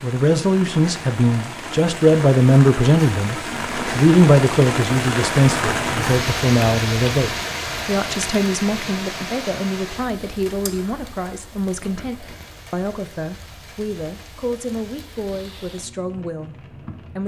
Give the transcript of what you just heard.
Where the resolutions have been just read by the member presenting them, reading by the clerk is usually dispensed with without the formality of a vote. The archer's tone was mocking, but the beggar only replied that he had already won a prize and was content. Biographer, Wheeler, calls him a weak boy with a strong will.